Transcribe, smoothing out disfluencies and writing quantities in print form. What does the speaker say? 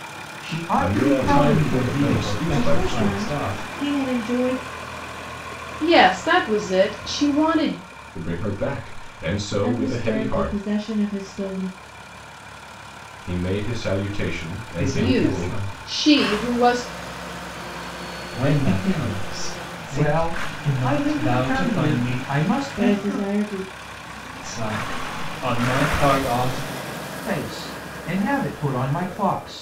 She oddly pouted for the expression he had enjoyed. Yes, that was it. She wanted to bring her back, and so, with a heavy heart, possession of his stone, he made his salutation, and you, she who was... Well, I think now to find me, I must have desire to... on my part of face, and have it put on my clocks.